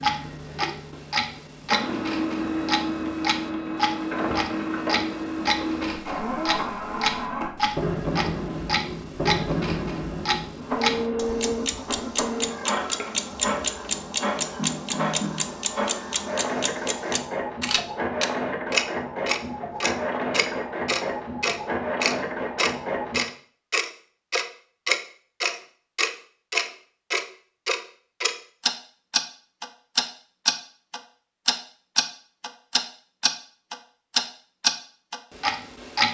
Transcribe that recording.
(no speech)